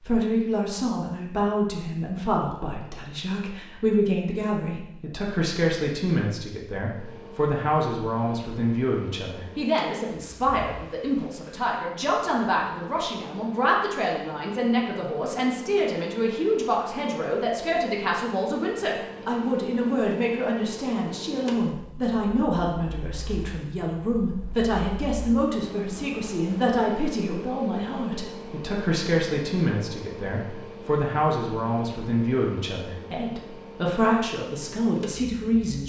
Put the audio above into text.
Frederic Larsan and I bowed to him, and followed by Daddy Jacques, we regained the gallery. It took her scarcely 2 minutes to get there, for the houses were almost within view of each other. He then, as if inspired with the impulse of a tiger, jumped on the back of the rushing animal, grabbed the trailing lines and neck of the horse, and steered him into a huge box hedgerow that skirted the castle walls of Windsor. I would, in a word, make her understand, she alone, that I know how the murderer escaped from the Yellow Room, that I have guessed the motives for her secrecy, and that I pity her with all my heart. It took her scarcely 2 minutes to get there, for the houses were almost within view of each other. Head. A fracture of the skull, the seat of reason,